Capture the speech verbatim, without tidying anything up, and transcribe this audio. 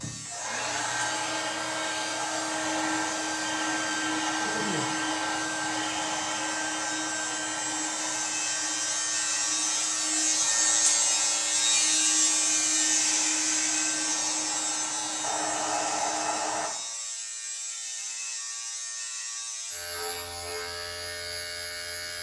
(no speech)